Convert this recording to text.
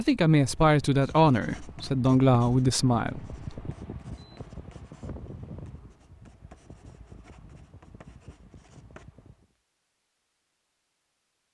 "I think I may aspire to that honor," said Danglars with a smile.